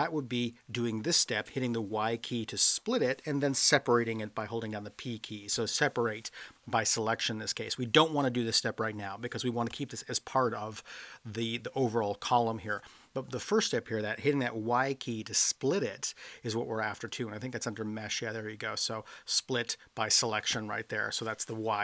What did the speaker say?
That would be doing this step, hitting the Y key to split it, and then separating it by holding down the P key. So separate by selection in this case. We don't want to do this step right now because we want to keep this as part of the overall column here. But the first step here, that hitting that Y key to split it, is what we're after too. And I think that's under Mesh. Yeah, there you go. So split by selection right there. So that's the Y